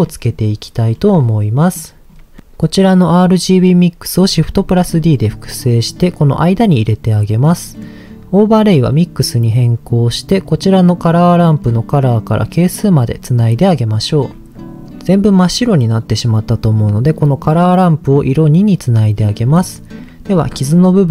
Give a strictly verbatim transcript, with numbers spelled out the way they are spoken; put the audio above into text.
をつけていきたいと思います。こちらの アールジービー ミックスを シフトプラスディー で複製してこの間に入れてあげます。オーバーレイはミックスに変更してこちらのカラーランプのカラーから係数までつないであげましょう。全部真っ白になってしまったと思うのでこのカラーランプを色ににつないであげます。では傷の部分